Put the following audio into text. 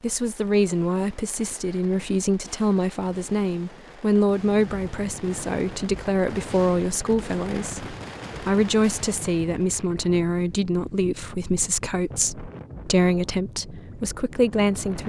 This was the reason why I persisted in refusing to tell my father's name when Lord Mowbray pressed me so to declare it before all your schoolfellows. I rejoiced to see that Miss Montenero did not live with Mrs. Coates. Daring attempt was quickly glancing through